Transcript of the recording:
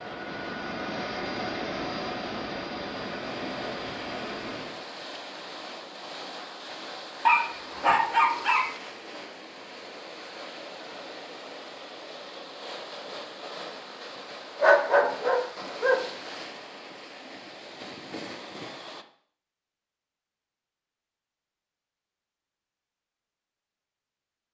(no speech)